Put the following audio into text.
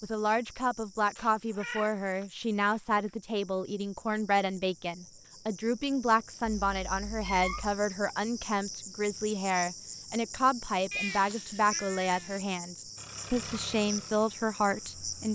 With a large cup of black coffee before her, she now sat at the table eating cornbread and bacon. A drooping black sunbonnet on her head covered her unkempt, grizzly hair, and a cob pipe and bag of tobacco lay at her hand. A shame filled her heart, and